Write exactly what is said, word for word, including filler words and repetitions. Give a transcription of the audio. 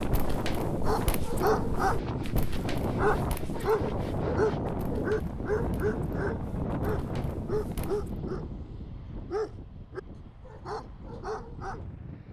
(no speech)